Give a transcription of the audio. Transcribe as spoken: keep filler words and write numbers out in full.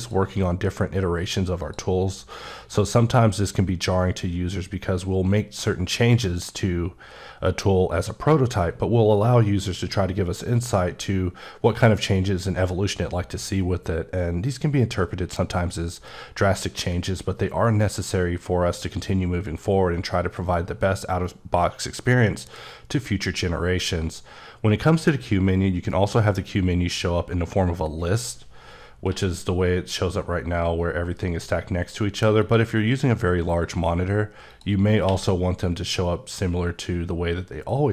working on different iterations of our tools. So sometimes this can be jarring to users because we'll make certain changes to a tool as a prototype, but we'll allow users to try to give us insight to what kind of changes and evolution they'd like to see with it. And these can be interpreted sometimes as drastic changes, but they are necessary for us to continue moving forward and try to provide the best out-of-box experience to future generations. When it comes to the queue menu, you can also have the queue menu show up in the form of a list, which is the way it shows up right now, where everything is stacked next to each other. But if you're using a very large monitor, you may also want them to show up similar to the way that they always